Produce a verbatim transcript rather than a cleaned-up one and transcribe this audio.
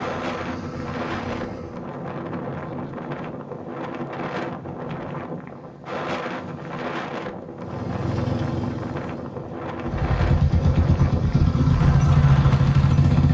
(no speech)